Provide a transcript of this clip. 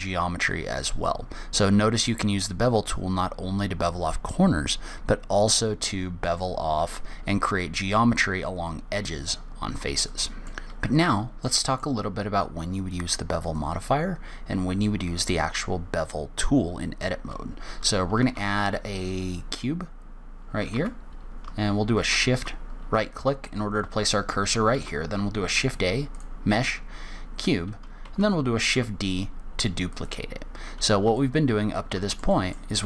geometry as well. So notice you can use the bevel tool not only to bevel off corners, but also to bevel off and create geometry along edges on faces. But now let's talk a little bit about when you would use the bevel modifier and when you would use the actual bevel tool in edit mode. So we're going to add a cube right here, and we'll do a shift right click in order to place our cursor right here. Then we'll do a shift A, mesh, cube, and then we'll do a shift D to duplicate it. So what we've been doing up to this point is